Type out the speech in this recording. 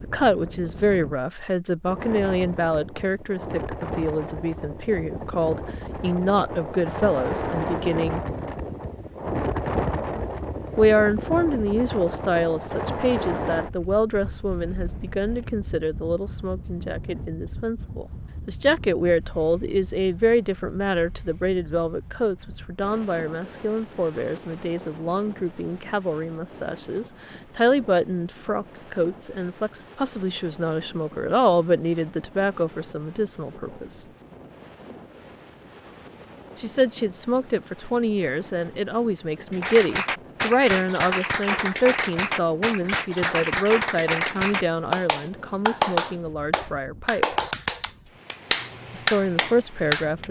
The cut, which is very rough, has a bacchanalian ballad characteristic of the Elizabethan period, called "Ye Knot of Good Fellows," and beginning, we are informed in the usual style of such pages that the well-dressed woman has begun to consider the little smoking jacket indispensable. This jacket, we are told, is a very different matter to the braided velvet coats which were donned by our masculine forebears in the days of long drooping cavalry moustaches, tightly buttoned frock coats, and possibly she was not a smoker at all, but needed the tobacco for some medicinal purpose. She said she had smoked it for 20 years, and "it always makes me giddy." The writer, in August 1913, saw a woman seated by the roadside in County Down, Ireland, calmly smoking a large briar pipe. The story in the first paragraph